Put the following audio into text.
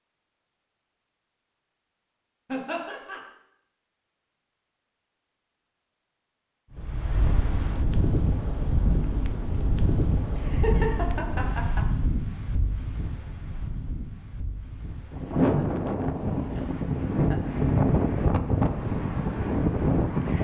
(no speech)